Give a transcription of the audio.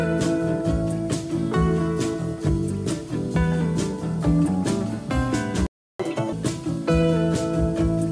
(no speech)